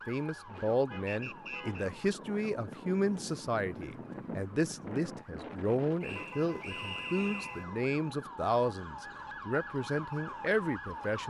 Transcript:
famous bald men in the history of human society, and this list has grown until it includes the names of thousands, representing every profession